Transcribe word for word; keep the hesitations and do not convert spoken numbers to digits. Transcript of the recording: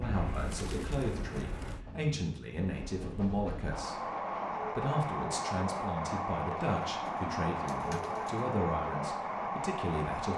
Flowers of the clove tree, anciently a native of the Moluccas, but afterwards transplanted by the Dutch, who traded them to other islands, particularly that of